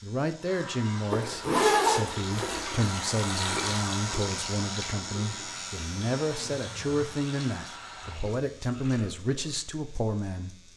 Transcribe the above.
Right there, Jim Morris, said he, turning suddenly round towards one of the company. You never said a truer thing than that. The poetic temperament is riches to a poor man.